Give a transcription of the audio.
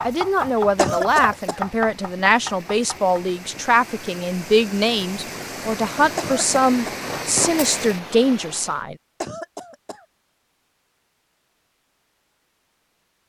I did not know whether to laugh and compare it to the National Baseball League's trafficking in big names, or to hunt for some sinister danger sign.